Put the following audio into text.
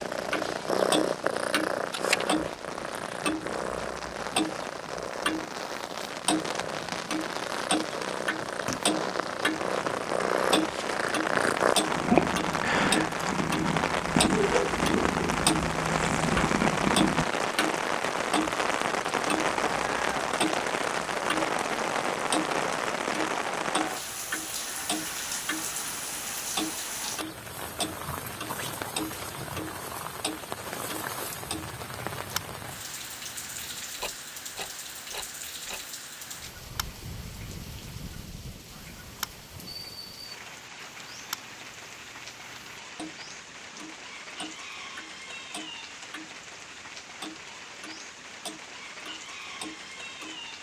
(no speech)